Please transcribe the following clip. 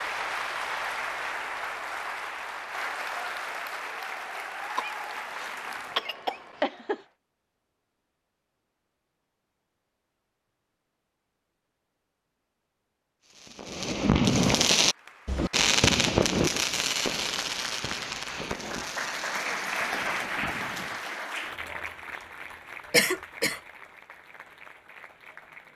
(no speech)